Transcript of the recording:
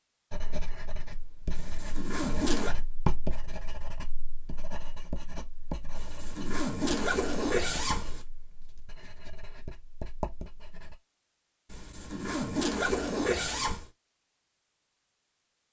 (no speech)